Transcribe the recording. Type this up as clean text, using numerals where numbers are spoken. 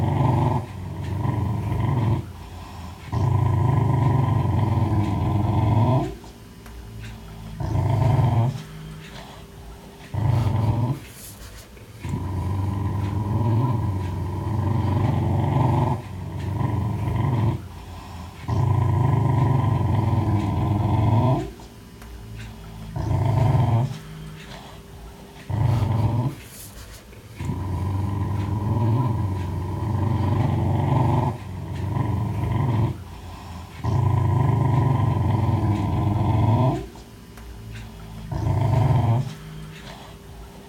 (no speech)